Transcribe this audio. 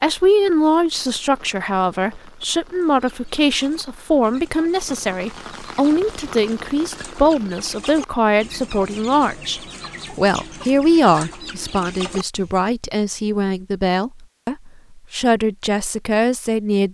As we enlarge the structure, however, certain modifications of form become necessary, owing to the increased boldness of the required supporting arch. "Well, here we are," responded Mr. Bright as he rang the bell. shuddered Jessica as they neared